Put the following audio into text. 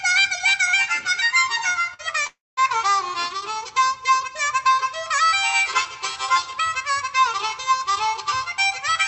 (no speech)